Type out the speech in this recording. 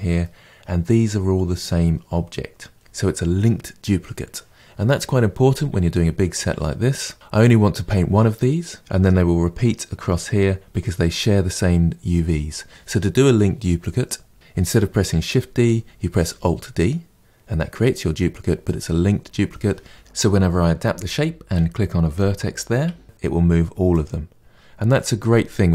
here, and these are all the same object. So it's a linked duplicate. And that's quite important when you're doing a big set like this. I only want to paint one of these, and then they will repeat across here because they share the same UVs. So to do a linked duplicate, instead of pressing Shift D, you press Alt D, and that creates your duplicate, but it's a linked duplicate. So whenever I adapt the shape and click on a vertex there, it will move all of them. And that's a great thing.